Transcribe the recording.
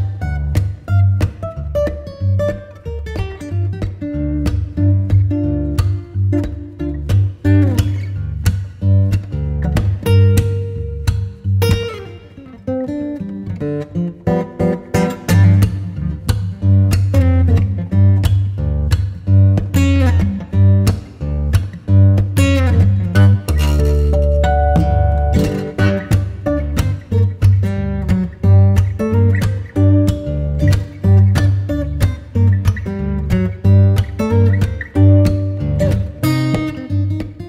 (no speech)